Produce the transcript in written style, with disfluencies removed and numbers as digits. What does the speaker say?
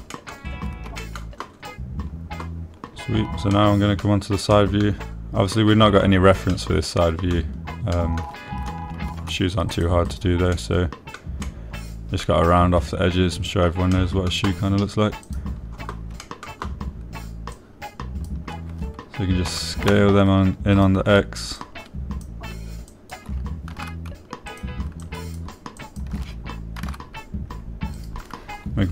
Sweet, so now I'm going to come onto the side view. Obviously we've not got any reference for this side view. Shoes aren't too hard to do though, so just got to round off the edges. I'm sure everyone knows what a shoe kind of looks like. So you can just scale them in on the X.